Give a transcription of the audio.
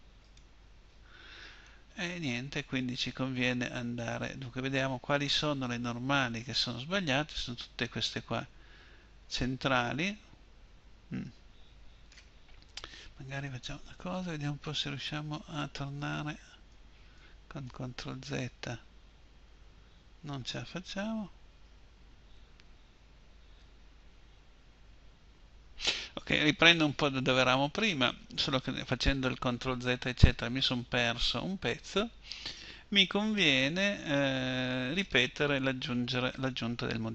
E niente, quindi ci conviene andare. Dunque vediamo quali sono le normali che sono sbagliate. Sono tutte queste qua centrali. Magari facciamo una cosa, vediamo un po' se riusciamo a tornare con CTRL Z. Non ce la facciamo. Ok, riprendo un po' da dove eravamo prima, solo che facendo il CTRL Z eccetera mi sono perso un pezzo. Mi conviene ripetere l'aggiunta del modificatore.